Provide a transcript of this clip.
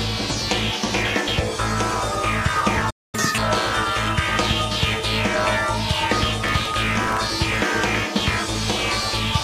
(no speech)